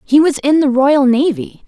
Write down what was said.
He was in the Royal Navy.